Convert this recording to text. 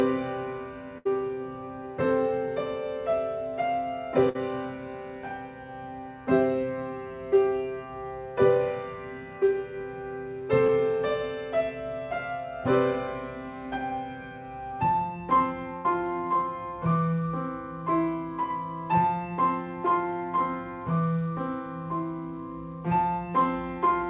(no speech)